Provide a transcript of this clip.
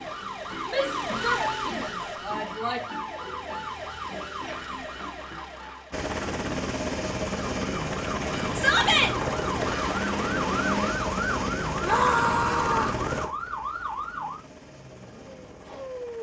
Like... Stop it!